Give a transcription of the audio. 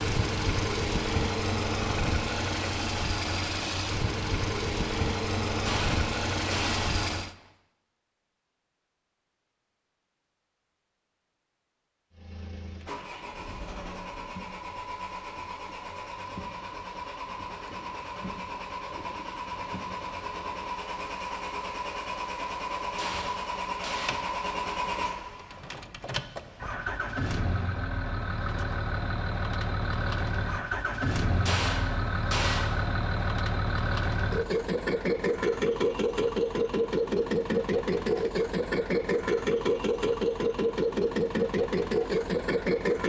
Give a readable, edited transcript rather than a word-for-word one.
(no speech)